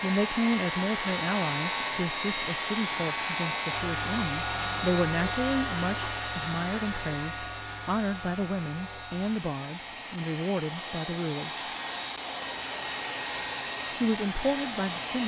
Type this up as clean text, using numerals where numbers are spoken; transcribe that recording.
When they came as military allies to assist a city folk against a fierce enemy, they were naturally much admired and praised, honored by the women and the bards, and rewarded by the rulers. He was imported by the Cymrians